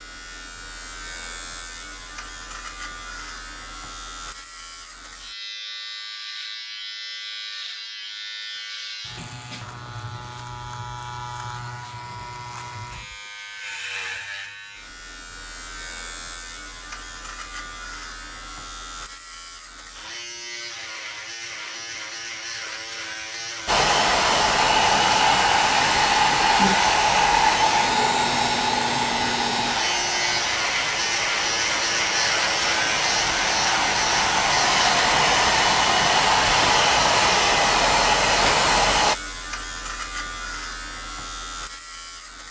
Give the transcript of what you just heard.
(no speech)